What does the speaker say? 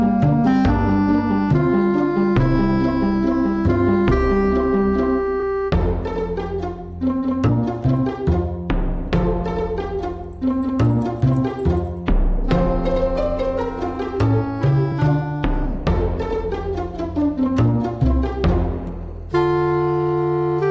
(no speech)